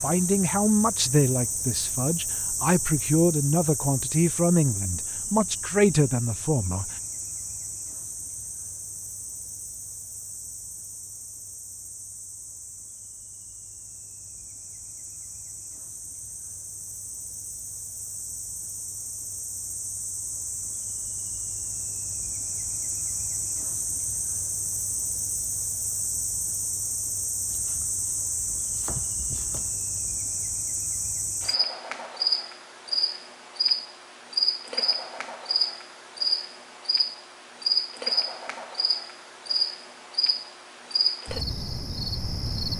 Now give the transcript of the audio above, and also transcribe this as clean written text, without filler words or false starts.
Finding how much they liked this fudge, I procured another quantity from England, much greater than the former.